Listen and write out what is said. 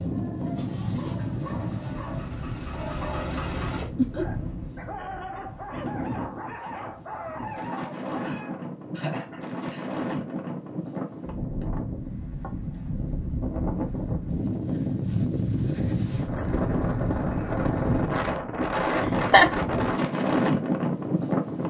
(no speech)